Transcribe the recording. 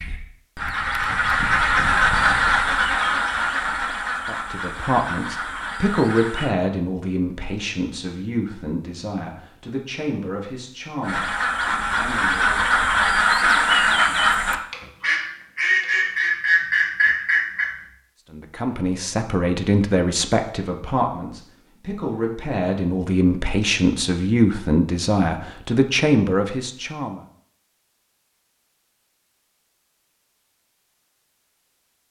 Back to the apartments, Pickle repaired in all the impatience of youth and desire to the chamber of his charmer. And the company separated into their respective apartments. Pickle repaired in all the impatience of youth and desire to the chamber of his charmer.